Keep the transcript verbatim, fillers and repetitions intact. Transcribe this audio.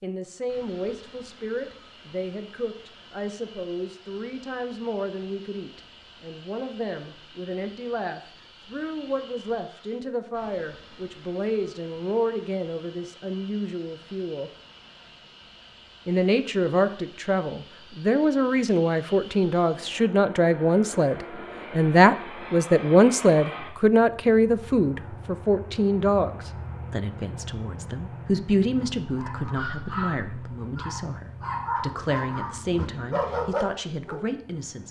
In the same wasteful spirit, they had cooked, I suppose, three times more than we could eat, and one of them, with an empty laugh, threw what was left into the fire, which blazed and roared again over this unusual fuel. In the nature of Arctic travel, there was a reason why fourteen dogs should not drag one sled, and that was that one sled could not carry the food for fourteen dogs. Then advanced towards them, whose beauty Mister Booth could not help admiring the moment he saw her, declaring at the same time he thought she had great innocence